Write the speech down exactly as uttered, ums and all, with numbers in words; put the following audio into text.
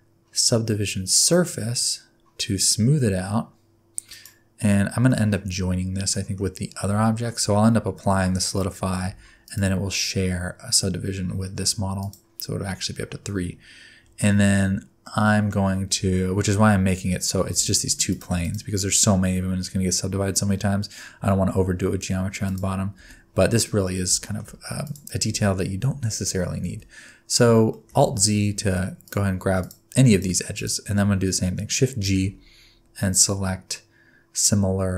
subdivision surface to smooth it out. And I'm going to end up joining this, I think, with the other object. So I'll end up applying the solidify, and then it will share a subdivision with this model. So it'll actually be up to three. And then I'm going to, which is why I'm making it so it's just these two planes, because there's so many of them and it's going to get subdivided so many times. I don't want to overdo it with geometry on the bottom. But this really is kind of uh, a detail that you don't necessarily need. So Alt Z to go ahead and grab any of these edges. And I'm going to do the same thing. Shift G and select similar